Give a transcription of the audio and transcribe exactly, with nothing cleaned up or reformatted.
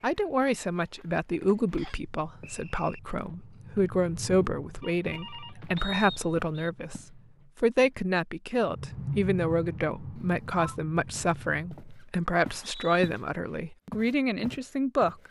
"I don't worry so much about the Oogaboo people," said Polychrome, who had grown sober with waiting, and perhaps a little nervous, for they could not be killed, even though Ruggedo might cause them much suffering, and perhaps destroy them utterly. "Reading an interesting book,"